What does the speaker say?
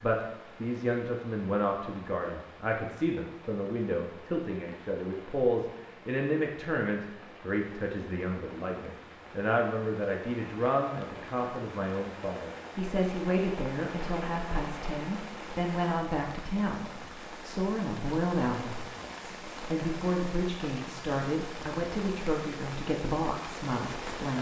But these young gentlemen went off to the garden. I could see them, from the window, tilting at each other with poles in a mimic tournament. Rafe touches the younger lightly. And I remember that I beat a drum at the coffin of my own father. He says he waited there until 10:30, then went on back to town, sore in a boiled apple. And before the bridge game started, I went to the trophy room to get the box, Miles explained.